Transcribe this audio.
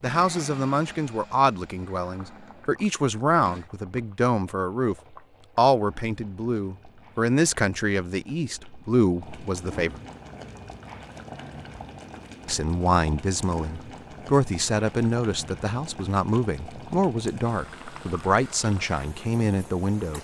The houses of the Munchkins were odd-looking dwellings, for each was round with a big dome for a roof. All were painted blue, for in this country of the East, blue was the favorite. And whined dismally. Dorothy sat up and noticed that the house was not moving, nor was it dark, for the bright sunshine came in at the window